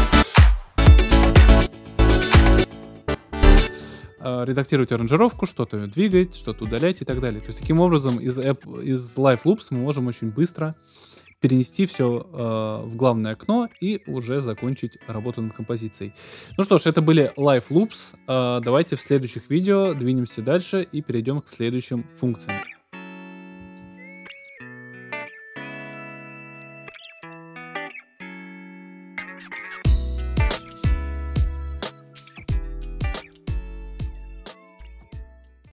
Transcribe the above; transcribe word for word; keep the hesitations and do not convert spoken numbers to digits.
редактировать аранжировку, что-то двигать, что-то удалять и так далее. То есть таким образом из, app, из Live Loops мы можем очень быстро перенести все э, в главное окно и уже закончить работу над композицией. Ну что ж, это были Live Loops. Э, давайте в следующих видео двинемся дальше и перейдем к следующим функциям.